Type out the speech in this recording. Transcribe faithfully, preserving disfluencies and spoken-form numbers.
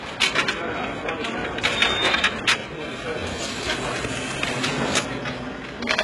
(no speech)